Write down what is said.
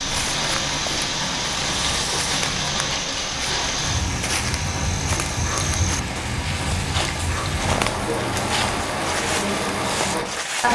(no speech)